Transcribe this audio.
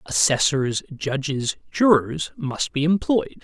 assessors, judges, jurors must be employed.